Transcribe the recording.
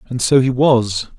And so he was.